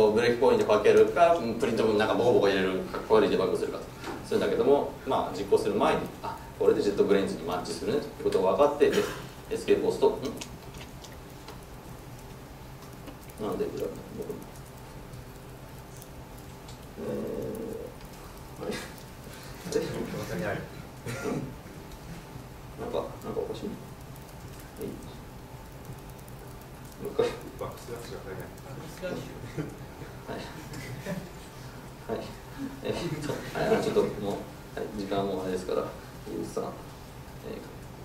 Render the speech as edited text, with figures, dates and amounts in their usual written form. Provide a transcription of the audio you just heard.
ブレーキポイントかけるか、プリント分なんかボコボコ入れるか、これでデバッグするかとするんだけども、実行する前にこれでジェットブレインズにマッチするねということが分かって、エスケープを押すと、なんで僕なんかおかしい。バックスラッシュが足りない。バックスラッシュ。はい。ちょっともう時間もあれですから、ゆうさん。